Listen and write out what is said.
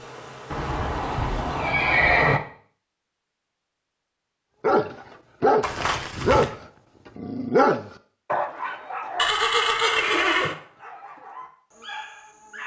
(no speech)